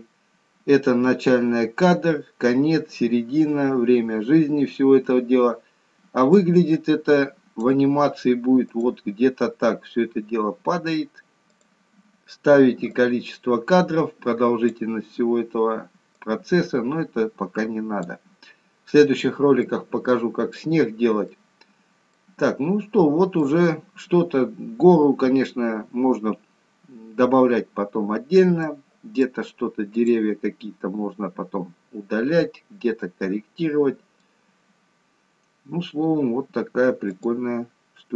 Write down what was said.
Это начальный кадр, конец, середина, время жизни всего этого дела. А выглядит это в анимации будет вот где-то так. Все это дело падает. Ставите количество кадров, продолжительность всего этого процесса, но это пока не надо. В следующих роликах покажу, как снег делать. Так, ну что, вот уже что-то, гору, конечно, можно добавлять потом отдельно. Где-то что-то, деревья какие-то можно потом удалять, где-то корректировать. Ну, словом, вот такая прикольная штука.